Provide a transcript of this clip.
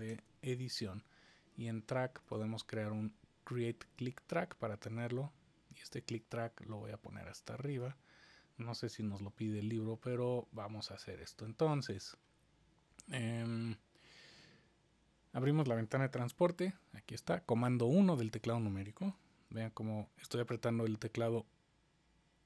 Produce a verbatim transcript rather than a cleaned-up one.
de edición. Y en track podemos crear un create click track para tenerlo. Y este click track lo voy a poner hasta arriba. No sé si nos lo pide el libro, pero vamos a hacer esto. Entonces, eh, abrimos la ventana de transporte. Aquí está, comando uno del teclado numérico. Vean cómo estoy apretando el teclado